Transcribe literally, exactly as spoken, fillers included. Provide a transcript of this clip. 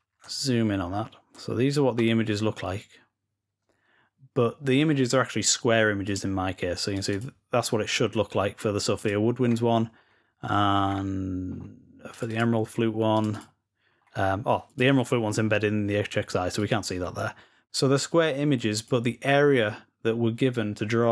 zoom in on that. So these are what the images look like. But the images are actually square images in my case. So you can see that's what it should look like for the Sophia Woodwinds one. And for the Emerald Flute one, um, oh, the Emerald Flute one's embedded in the H X I, so we can't see that there. So they're square images, but the area that we're given to draw